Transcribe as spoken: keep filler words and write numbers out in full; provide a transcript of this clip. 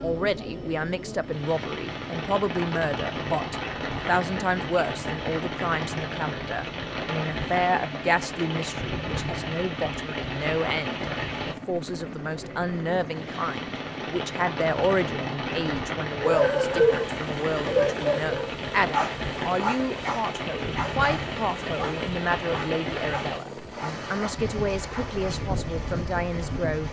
Already, we are mixed up in robbery, and probably murder, but a thousand times worse than all the crimes in the calendar, in an affair of ghastly mystery which has no bottom and no end, of forces of the most unnerving kind, which had their origin in an age when the world was different from the world which we know. Adam, are you heart-whole, quite heart-whole in the matter of Lady Arabella? I must get away as quickly as possible from Diana's Grove.